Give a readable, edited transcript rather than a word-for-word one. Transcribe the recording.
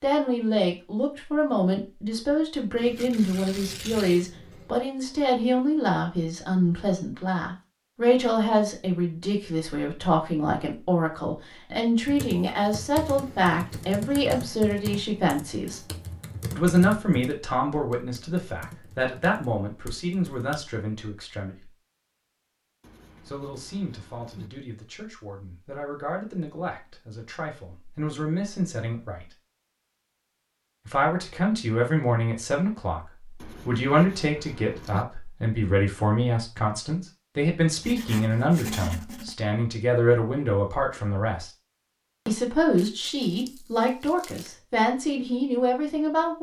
Stanley Lake looked for a moment, disposed to break into one of his furies, but instead he only laughed his unpleasant laugh. Rachel has a ridiculous way of talking like an oracle, and treating as settled fact every absurdity she fancies. It was enough for me that Tom bore witness to the fact that at that moment proceedings were thus driven to extremity. So little seemed to fall to the duty of the churchwarden that I regarded the neglect as a trifle, and was remiss in setting it right. If I were to come to you every morning at 7 o'clock, would you undertake to get up and be ready for me? Asked Constance. They had been speaking in an undertone, standing together at a window apart from the rest. He supposed she, like Dorcas, fancied he knew everything about